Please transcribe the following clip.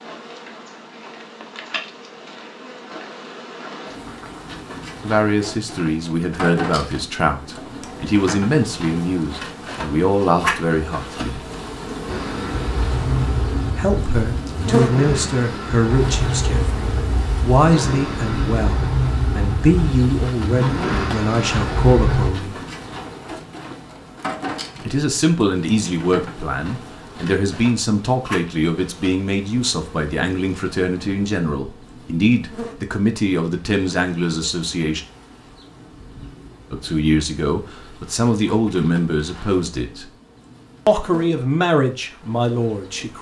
Various histories we had heard about this trout, and he was immensely amused, and we all laughed very heartily. Help her to administer her riches, Geoffrey, wisely and well, and be you all ready when I shall call upon you. It is a simple and easily worked plan, and there has been some talk lately of its being made use of by the angling fraternity in general. Indeed, the committee of the Thames Anglers Association 2 years ago, but some of the older members opposed it. Mockery of marriage, my lord, she